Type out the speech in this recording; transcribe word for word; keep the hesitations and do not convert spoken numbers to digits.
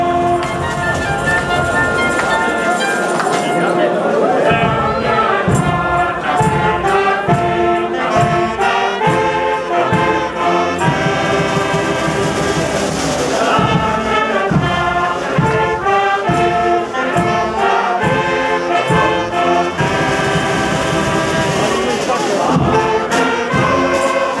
(no speech)